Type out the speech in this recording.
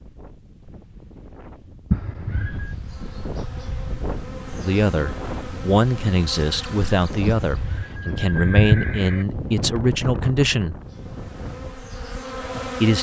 The other. One can exist without the other, and can remain in its original condition. It is